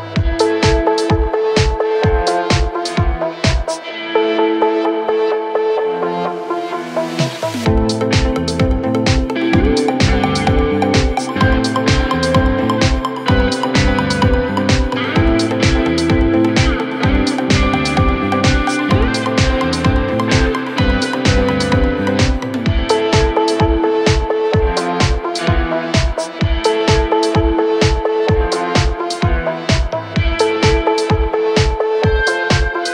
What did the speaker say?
(no speech)